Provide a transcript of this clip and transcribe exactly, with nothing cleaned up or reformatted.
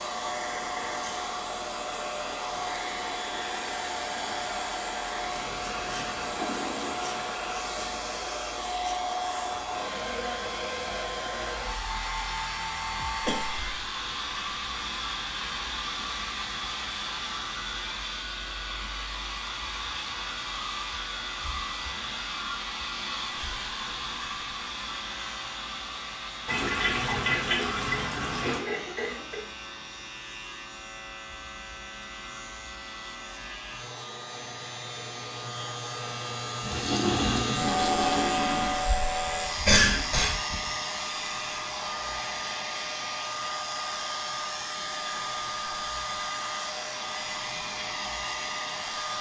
(no speech)